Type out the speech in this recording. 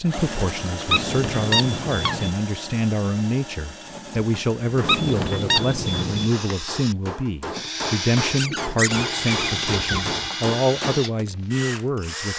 in proportion as we search our own hearts and understand our own nature, that we shall ever feel what a blessing the removal of sin will be. Redemption, pardon, sanctification are all otherwise mere words with